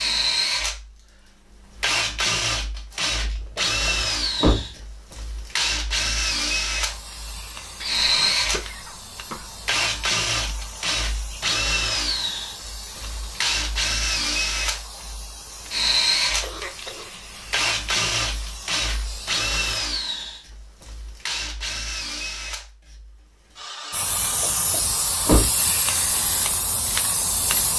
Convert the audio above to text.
(no speech)